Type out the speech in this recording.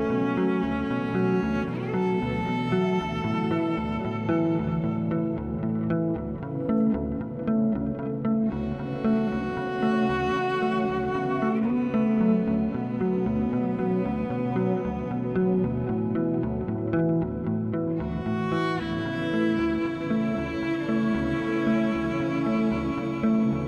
(no speech)